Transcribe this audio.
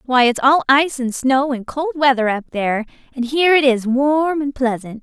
Why, it's all ice and snow and cold weather up there, and here it is warm and pleasant.